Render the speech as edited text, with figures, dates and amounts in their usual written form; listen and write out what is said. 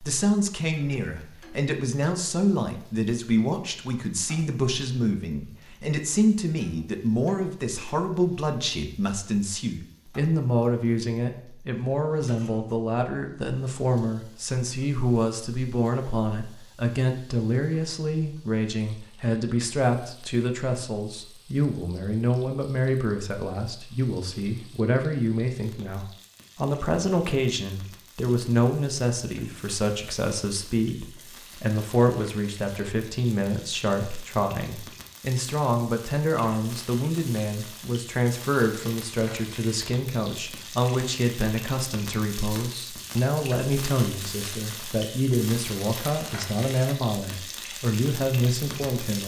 The sounds came nearer, and it was now so light that as we watched we could see the bushes moving, and it seemed to me that more of this horrible bloodshed must ensue. In the mode of using it, it more resembled the latter than the former, since he who was to be borne upon it, again deliriously raging, had to be strapped to the trestles. You will marry no one but Mary Bruce at last, you will see, whatever you may think now. On the present occasion, there was no necessity for such excessive speed, and the fort was reached after 15 minutes' sharp trotting. In strong but tender arms, the wounded man was transferred from the stretcher to the skin couch on which he had been accustomed to repose. Now let me tell you, sister, that either Mr. Walcott is not a man of honor, or you have misinformed him